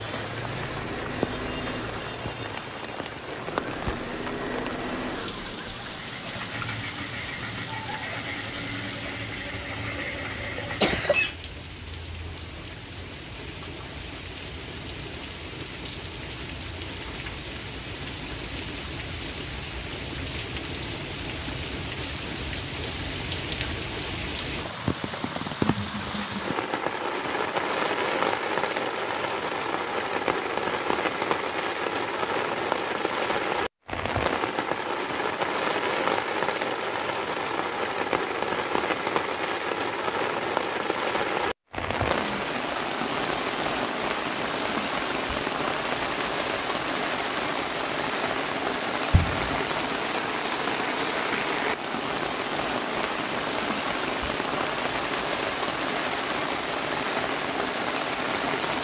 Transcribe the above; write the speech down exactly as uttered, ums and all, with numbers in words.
(no speech)